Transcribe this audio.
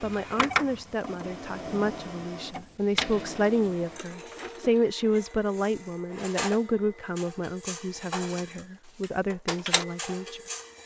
But my aunts and their stepmother talked much of Alicia, and they spoke slightingly of her, saying that she was but a light woman, and that no good would come of my Uncle Hugh's having wed her, with other things of a like nature.